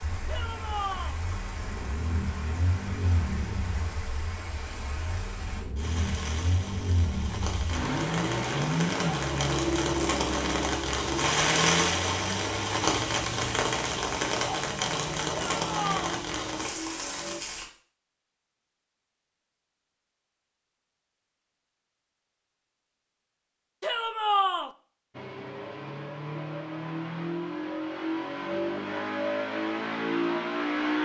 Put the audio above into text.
(no speech)